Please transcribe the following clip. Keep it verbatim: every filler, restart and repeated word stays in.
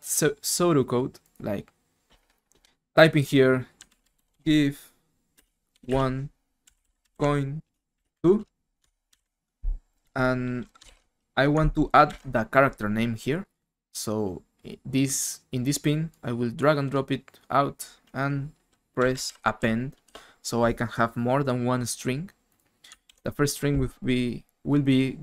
so pseudocode, like typing here give one coin to, and I want to add the character name here. So this in this pin I will drag and drop it out and press append, so I can have more than one string. The first string will be will be